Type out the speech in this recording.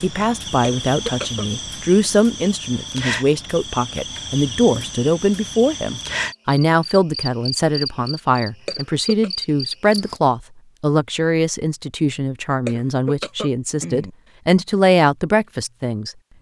He passed by without touching me, drew some instrument from his waistcoat pocket, and the door stood open before him. I now filled the kettle and set it upon the fire, and proceeded to spread the cloth, a luxurious institution of Charmian's on which she insisted, and to lay out the breakfast things.